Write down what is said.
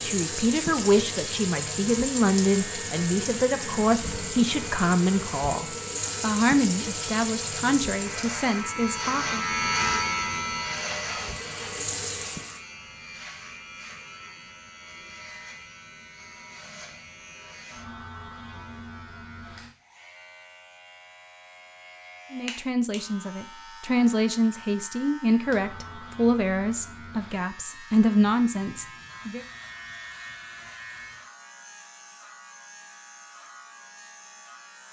She repeated her wish that she might see him in London, and he said that of course he should come and call. A harmony established contrary to sense is awful. Make translations of it. Translations hasty, incorrect, full of errors, of gaps, and of nonsense.